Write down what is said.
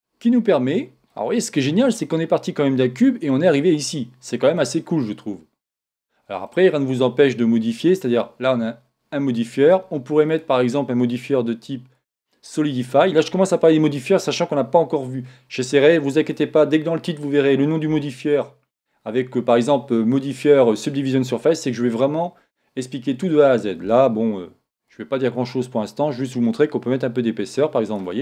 qui nous permet... Alors vous voyez, ce qui est génial, c'est qu'on est parti quand même d'un cube et on est arrivé ici. C'est quand même assez cool, je trouve. Alors après, rien ne vous empêche de modifier, c'est-à-dire là on a un modifieur. On pourrait mettre par exemple un modifieur de type Solidify. Là je commence à parler des modifieurs, sachant qu'on n'a pas encore vu. J'essaierai, ne vous inquiétez pas, dès que dans le titre vous verrez le nom du modifieur, avec par exemple modifieur Subdivision Surface, c'est que je vais vraiment expliquer tout de A à Z. Là, bon, je ne vais pas dire grand chose pour l'instant, juste vous montrer qu'on peut mettre un peu d'épaisseur, par exemple, vous voyez.